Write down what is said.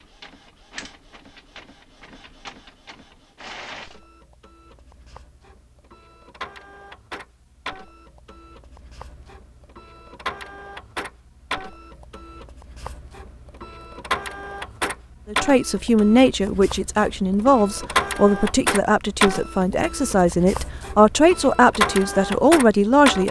The traits of human nature which its action involves, or the particular aptitudes that find exercise in it, are traits or aptitudes that are already largely